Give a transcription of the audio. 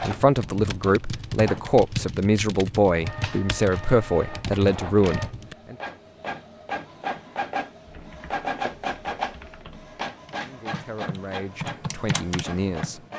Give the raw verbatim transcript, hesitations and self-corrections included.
In front of the little group lay the corpse of the miserable boy whom Sarah Purfoy had led to ruin. And mingled terror and rage, twenty mutineers.